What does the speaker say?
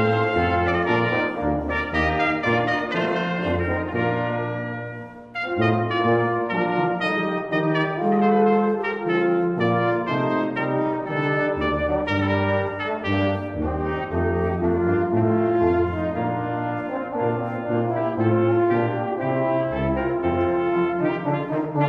(no speech)